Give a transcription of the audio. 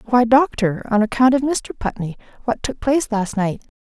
"Why, doctor, on account of Mr. Putney. What took place last night?"